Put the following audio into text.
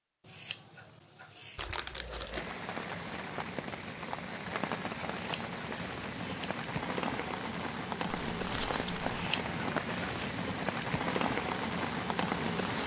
(no speech)